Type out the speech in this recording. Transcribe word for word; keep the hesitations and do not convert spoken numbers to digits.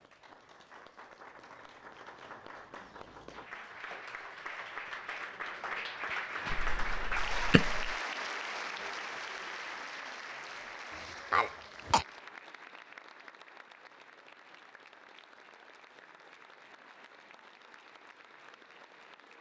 (no speech)